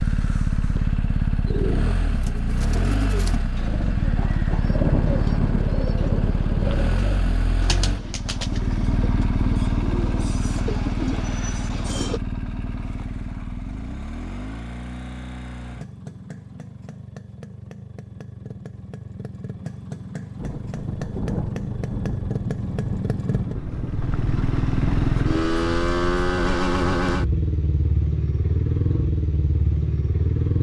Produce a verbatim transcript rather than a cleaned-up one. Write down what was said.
(no speech)